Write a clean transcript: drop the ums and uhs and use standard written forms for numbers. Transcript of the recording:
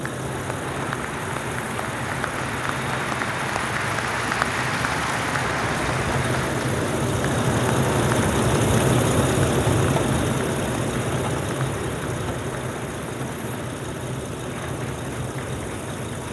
(no speech)